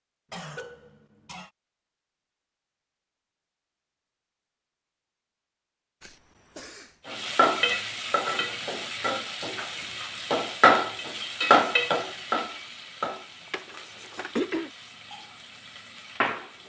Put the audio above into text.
(no speech)